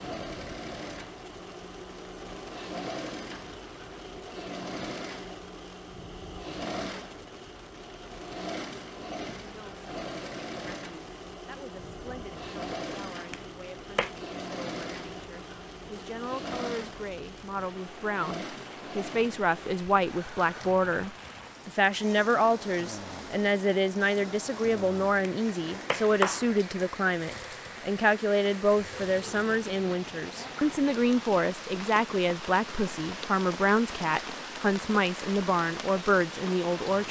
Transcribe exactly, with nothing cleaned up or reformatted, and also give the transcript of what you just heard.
No, so I mean, that was a splendid and self-flowery way of pronouncing his middle brother nature. His general color is gray, mottled with brown. His face ruff is white with black border. The fashion never alters, and as it is neither disagreeable nor uneasy, so it is suited to the climate, and calculated both for their summers and winters. Once in the Green Forest, exactly as Black Pussy, Farmer Brown's cat, hunts mice in the barn or birds in the old orchard.